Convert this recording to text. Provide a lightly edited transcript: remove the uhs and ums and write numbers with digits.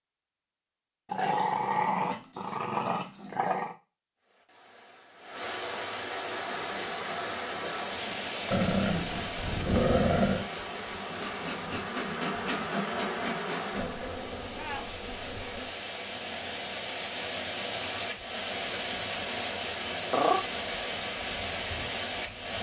(no speech)